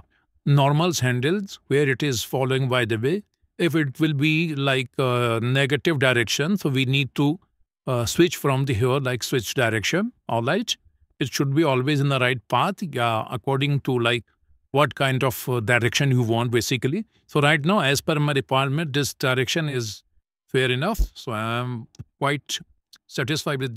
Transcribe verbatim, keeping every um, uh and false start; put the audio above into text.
normal handles where it is following by the way. If it will be like uh, negative direction, so we need to uh, switch from the here like switch direction. All right. It should be always in the right path, yeah, according to like what kind of uh, direction you want basically. So right now, as per my requirement, this direction is fair enough. So I am quite satisfied with